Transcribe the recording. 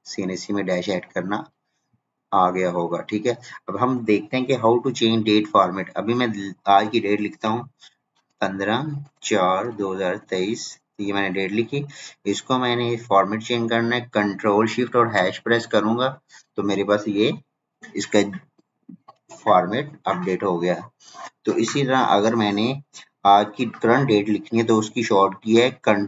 CNSC में dash add करना आ गया होगा, ठीक है। अब हम देखते हैं कि how to change date format. अभी मैं आज की डेट लिखता हूँ 15/4/2023, ये मैंने डेट लिखी। इसको मैंने फॉर्मेट चेंज करना है, कंट्रोल शिफ्ट और हैश प्रेस करूंगा तो मेरे पास ये इसका फॉर्मेट अपडेट हो गया। तो इसी तरह अगर मैंने आज की करंट डेट लिखनी है तो उसकी शॉर्ट की है